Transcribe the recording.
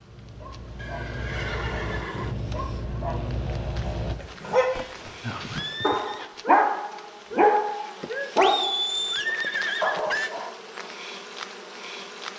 (no speech)